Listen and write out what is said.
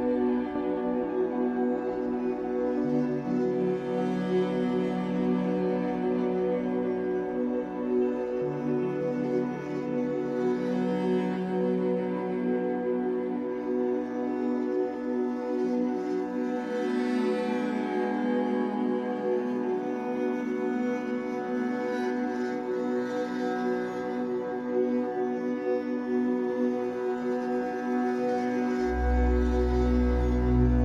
(no speech)